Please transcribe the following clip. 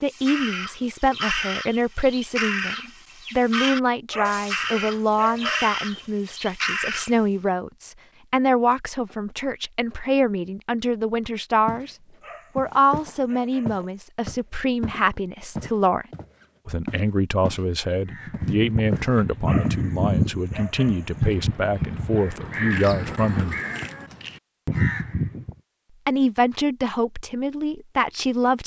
The evenings he spent with her in her pretty sitting room, their moonlight drives over long, fat and smooth stretches of snowy roads, and their walks home from church and prayer meeting under the winter stars, were all so many moments of supreme happiness to Loren. With an angry toss of his head, the ape-man turned upon the two lions who had continued to pace back and forth a few yards from him. And he ventured to hope timidly that she loved